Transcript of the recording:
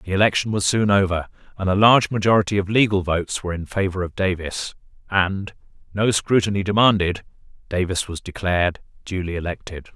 The election was soon over, and a large majority of legal votes were in favour of Davis, and, no scrutiny demanded, Davis was declared duly elected.